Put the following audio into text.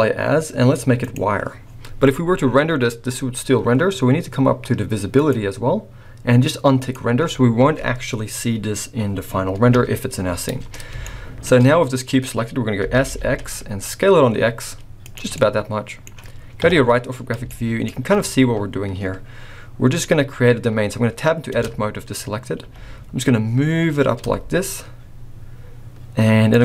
as, and let's make it wire. But if we were to render this would still render, so we need to come up to the visibility as well, and just untick render, so we won't actually see this in the final render if it's an S scene. So now with this cube selected, we're going to go SX and scale it on the X, just about that much. Go to your right orthographic view, and you can kind of see what we're doing here. We're just going to create a domain. So I'm going to tab into edit mode of this selected. I'm just going to move it up like this, and then